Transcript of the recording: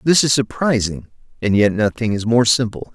This is surprising, and yet nothing is more simple